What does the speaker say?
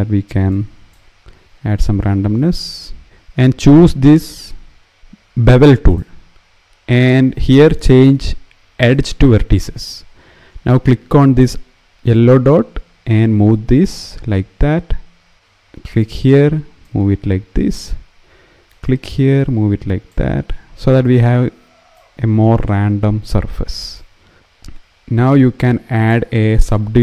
we can add some randomness and choose this bevel tool, and here change edge to vertices. Now click on this yellow dot and move this like that. Click here, move it like this. Click here, move it like that, so that we have a more random surface. Now you can add a subdivision